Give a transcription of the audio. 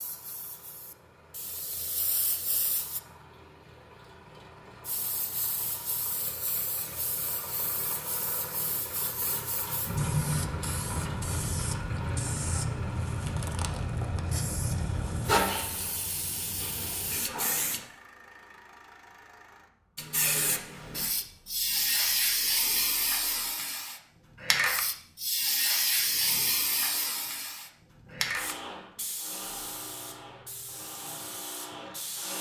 (no speech)